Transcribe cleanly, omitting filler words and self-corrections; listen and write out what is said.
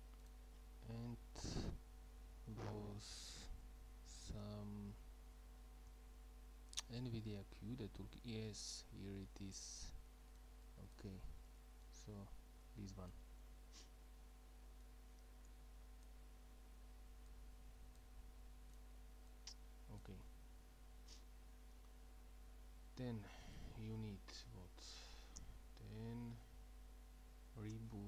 and was some NVIDIA Q that took, yes, here it is. Okay, so this one. Okay, then you need what? Then reboot